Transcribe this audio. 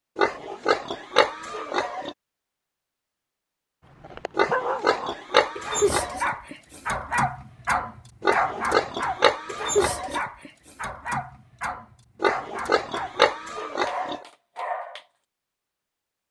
(no speech)